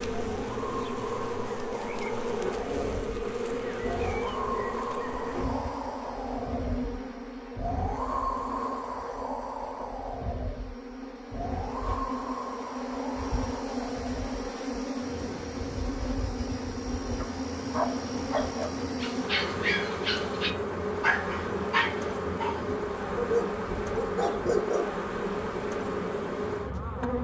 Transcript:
(no speech)